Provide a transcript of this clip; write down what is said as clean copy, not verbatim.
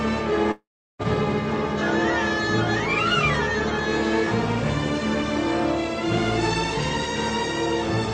(no speech)